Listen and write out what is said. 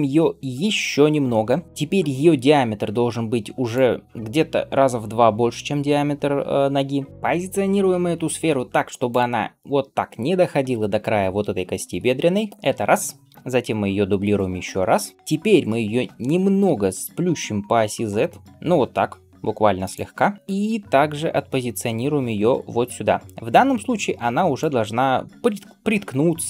ее еще немного. Теперь ее диаметр должен быть уже где-то раза в 2 больше, чем диаметр ноги. Позиционируем эту сферу так, чтобы она вот так не доходила до края вот этой кости бедренной. Это раз. Затем мы ее дублируем еще раз. Теперь мы ее немного сплющим по оси Z. Ну вот так. Буквально слегка. И также отпозиционируем ее вот сюда. В данном случае она уже должна приткнуться